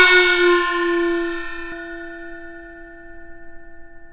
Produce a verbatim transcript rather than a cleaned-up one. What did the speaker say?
(no speech)